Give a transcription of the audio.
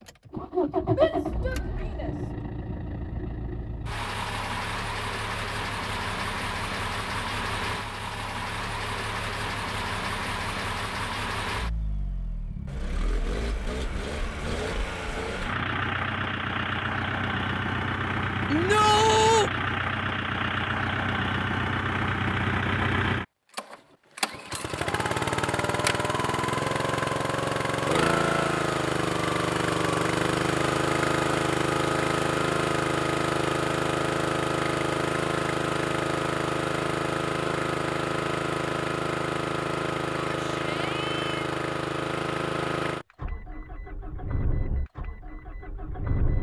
Mr. Penis! No!